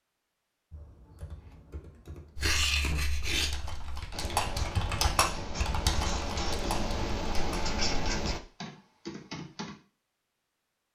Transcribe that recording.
(no speech)